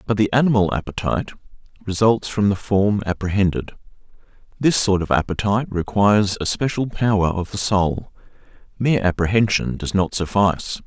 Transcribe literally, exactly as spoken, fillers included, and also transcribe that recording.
But the animal appetite results from the form apprehended. This sort of appetite requires a special power of the soul. Mere apprehension does not suffice.